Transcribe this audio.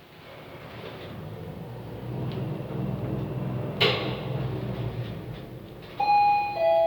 (no speech)